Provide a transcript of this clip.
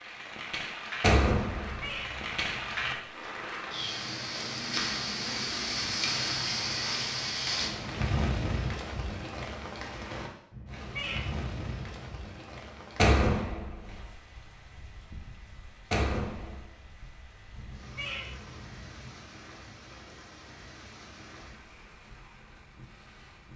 (no speech)